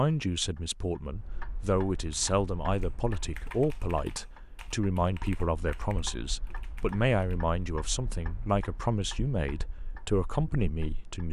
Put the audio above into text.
"Mind you," said Miss Portman, "though it is seldom either politic or polite to remind people of their promises, but may I remind you of something like a promise you made to accompany me to